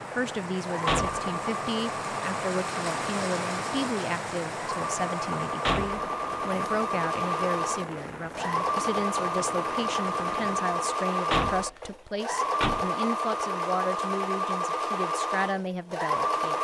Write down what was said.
First of these was in 1650, after which the volcano remained feebly active until 1783, when it broke out in a very severe eruption. Incidents or dislocation from tensile strain of the crust took place, and the influx of water to new regions of heated strata may have developed.